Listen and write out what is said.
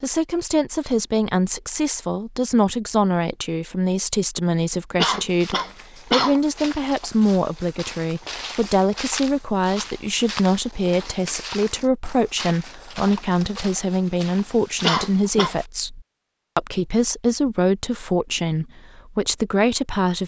The circumstance of his being unsuccessful does not exonerate you from these testimonies of gratitude. It renders them perhaps more obligatory, for delicacy requires that you should not appear tacitly to reproach him on account of his having been unfortunate in his efforts. Shopkeepers is a road to fortune, which the greater part of